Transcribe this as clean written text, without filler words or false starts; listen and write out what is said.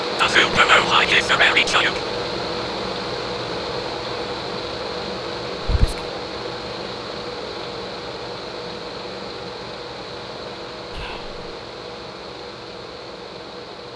The Super Mohawk is a very child.